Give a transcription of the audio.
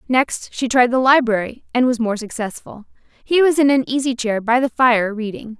Next, she tried the library and was more successful. He was in an easy chair by the fire reading.